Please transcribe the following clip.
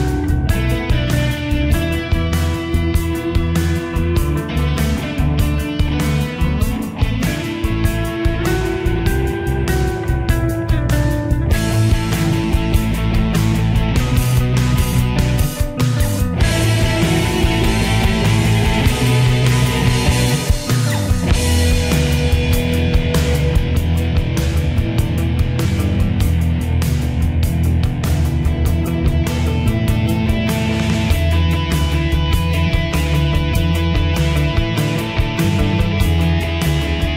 (no speech)